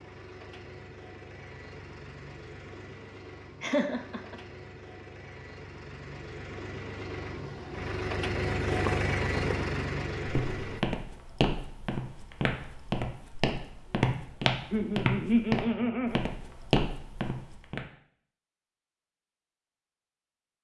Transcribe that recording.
(no speech)